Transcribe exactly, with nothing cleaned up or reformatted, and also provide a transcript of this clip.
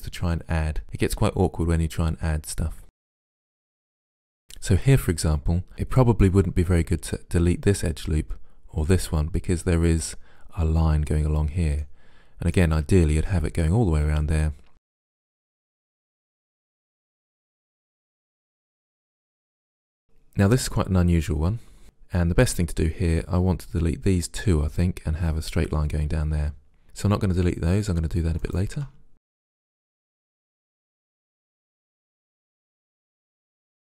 to try and add. It gets quite awkward when you try and add stuff. So here, for example, it probably wouldn't be very good to delete this edge loop or this one because there is a line going along here. And again, ideally you'd have it going all the way around there. Now this is quite an unusual one, and the best thing to do here, I want to delete these two I think and have a straight line going down there. So I'm not going to delete those, I'm going to do that a bit later.